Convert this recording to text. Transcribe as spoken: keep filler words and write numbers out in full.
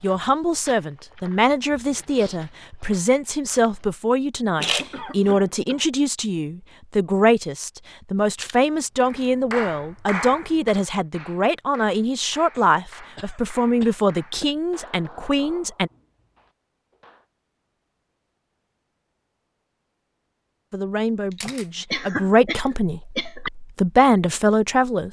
Your humble servant, the manager of this theatre, presents himself before you tonight in order to introduce to you the greatest, the most famous donkey in the world, a donkey that has had the great honour in his short life of performing before the kings and queens and for the Rainbow Bridge, a great company, the band of fellow travellers.